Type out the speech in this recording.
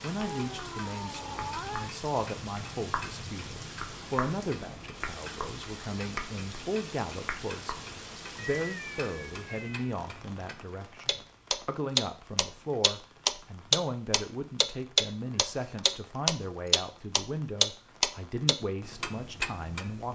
When I reached the main street, I saw that my hope was futile, for another batch of cowboys were coming in full gallop towards me, very thoroughly heading me off in that direction. Struggling up from the floor, and knowing that it wouldn't take them many seconds to find their way out through the window, I didn't waste much time in watching them.